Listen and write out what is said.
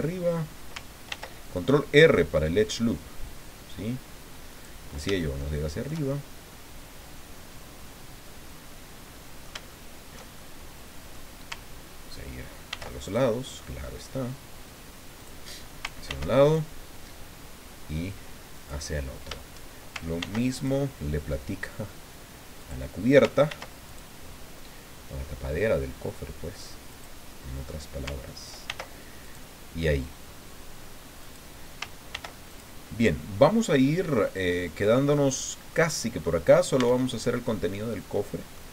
arriba. Control R para el edge loop, ¿sí? Decía yo, nos llega hacia arriba. Seguir a los lados, claro está. Hacia un lado y hacia el otro. Lo mismo le platica a la cubierta, a la tapadera del cofre, pues, en otras palabras. Y ahí. Bien, vamos a ir quedándonos casi que por acá. Solo vamos a hacer el contenido del cofre.